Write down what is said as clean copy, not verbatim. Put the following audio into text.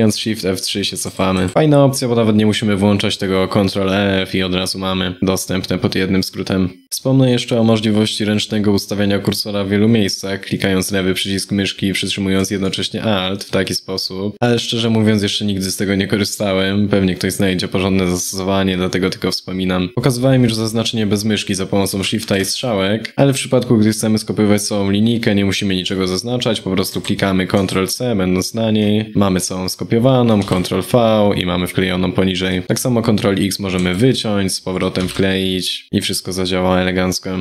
Shift F3 się cofamy. Fajna opcja, bo nawet nie musimy włączać tego Ctrl F i od razu mamy dostępne pod jednym skrótem. Wspomnę jeszcze o możliwości ręcznego ustawiania kursora w wielu miejscach, klikając lewy przycisk myszki i przytrzymując jednocześnie Alt w taki sposób. Ale szczerze mówiąc jeszcze nigdy z tego nie korzystałem. Pewnie ktoś znajdzie porządne zastosowanie, dlatego tylko wspominam. Pokazywałem już zaznaczenie bez myszki za pomocą Shifta i strzałek, ale w przypadku gdy chcemy skopiować całą linijkę nie musimy niczego zaznaczać, po prostu klikamy Ctrl C będąc na niej, mamy całą skopiowaną, Ctrl V i mamy wklejoną poniżej. Tak samo Ctrl X możemy wyciąć, z powrotem wkleić i wszystko zadziała elegancko.